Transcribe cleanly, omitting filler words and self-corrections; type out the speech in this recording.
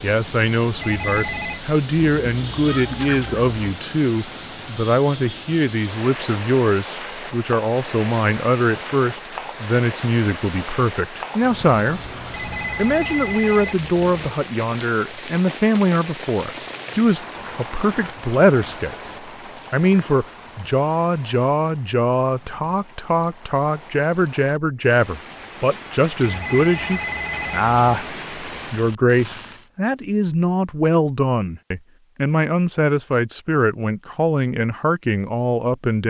Yes, I know, sweetheart. How dear and good it is of you, too. But I want to hear these lips of yours, which are also mine, utter it first. Then its music will be perfect. Now, sire, imagine that we are at the door of the hut yonder, and the family are before us. Do us a perfect blatherskate. I mean for jaw, jaw, jaw, talk, talk, talk, jabber, jabber, jabber. But just as good as she... Ah, your grace, that is not well done. And my unsatisfied spirit went calling and harking all up and down.